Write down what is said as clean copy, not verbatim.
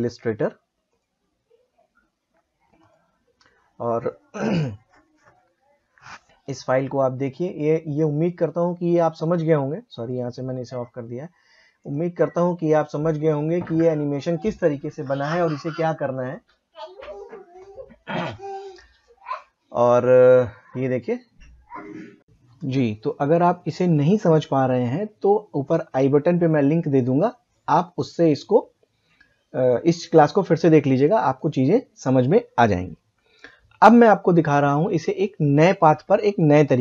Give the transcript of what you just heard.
Illustrator और इस file को आप देखिए। ये उम्मीद करता हूं कि ये आप समझ गए होंगे। सॉरी, यहाँ से मैंने इसे ऑफ कर दिया है। उम्मीद करता हूं कि आप समझ गए होंगे कि ये एनिमेशन किस तरीके से बना है और इसे क्या करना है। और ये देखिए जी, तो अगर आप इसे नहीं समझ पा रहे हैं तो ऊपर आई बटन पे मैं लिंक दे दूंगा, आप उससे इसको इस क्लास को फिर से देख लीजिएगा, आपको चीजें समझ में आ जाएंगी। अब मैं आपको दिखा रहा हूं इसे एक नए पाथ पर, एक नए तरीके